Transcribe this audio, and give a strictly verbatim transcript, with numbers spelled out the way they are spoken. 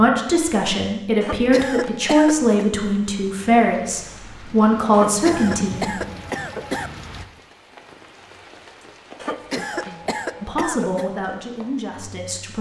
Much discussion, it appeared that the choice lay between two fairies, one called Serpentine, impossible without injustice to